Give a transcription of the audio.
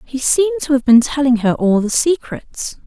He seemed to have been telling her all the secrets.